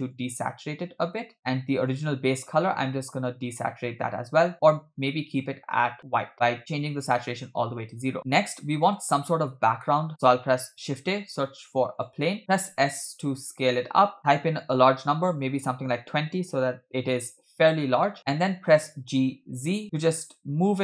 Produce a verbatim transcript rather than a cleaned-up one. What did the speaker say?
to desaturate it a bit, and the original base color, I'm just gonna desaturate that as well, or maybe keep it at white by changing the saturation all the way to zero. Next, we want some sort of background, so I'll press Shift A, search for a plane, press S to scale it up, type in a large number, maybe something like twenty, so that it is fairly large, and then press G Z to just move it